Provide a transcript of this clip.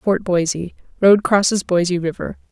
Fort Boise. Road crosses Boise River.